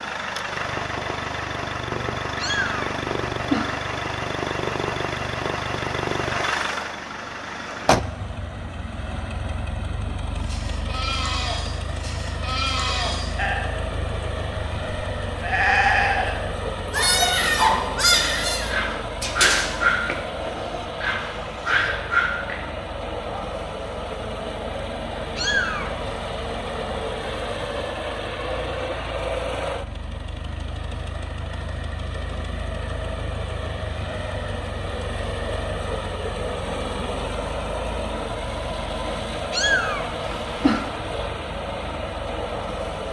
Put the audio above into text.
(no speech)